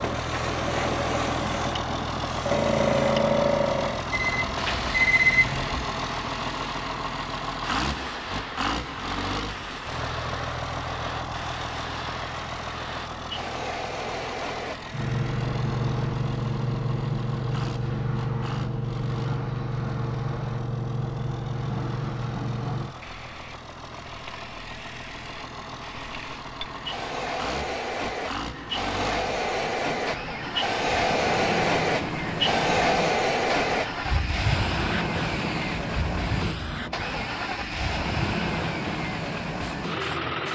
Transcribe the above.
(no speech)